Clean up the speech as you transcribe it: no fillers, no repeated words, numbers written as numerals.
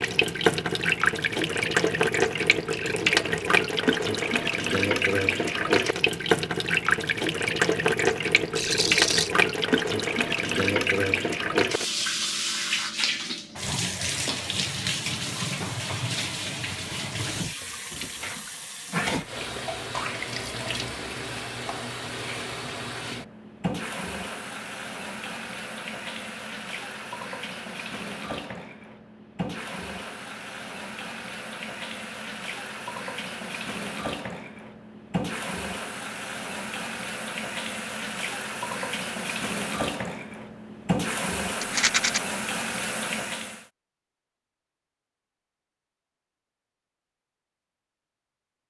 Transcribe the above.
(no speech)